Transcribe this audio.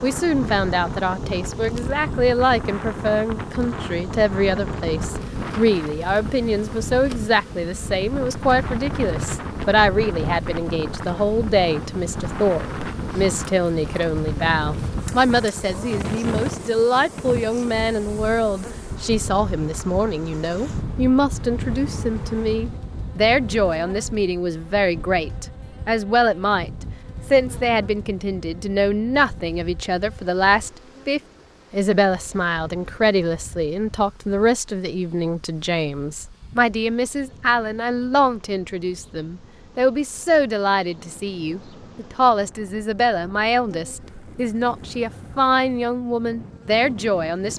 We soon found out that our tastes were exactly alike in preferring country to every other place. Really, our opinions were so exactly the same it was quite ridiculous. But I really had been engaged the whole day to Mr. Thorpe. Miss Tilney could only bow. My mother says he is the most delightful young man in the world. She saw him this morning, you know. You must introduce him to me. Their joy on this meeting was very great, as well it might, since they had been contented to know nothing of each other for the last 50. Isabella smiled incredulously and talked the rest of the evening to James. My dear Mrs. Allen, I long to introduce them. They will be so delighted to see you. The tallest is Isabella, my eldest. Is not she a fine young woman? Their joy on this